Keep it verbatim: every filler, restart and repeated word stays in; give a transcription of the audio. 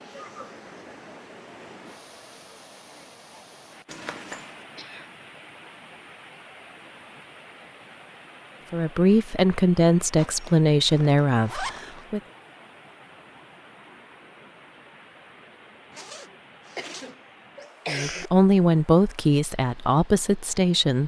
For a brief and condensed explanation thereof, with only when both keys at opposite stations